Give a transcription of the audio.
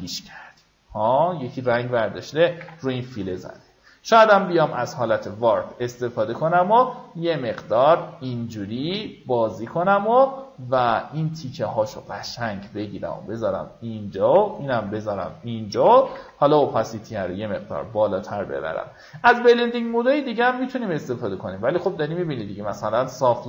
کردیم. یکی رنگ برداشته روی این فیله زده. شاید هم بیام از حالت وارپ استفاده کنم و یه مقدار اینجوری بازی کنم و این تیکه هاشو قشنگ بگیرم و بذارم اینجا، اینم بذارم اینجا. حالا اوپاسیتی رو یه مقدار بالاتر ببرم. از بلندینگ مودای دیگه هم میتونیم استفاده کنیم، ولی خب داریم میبینید دیگه مثلا سافت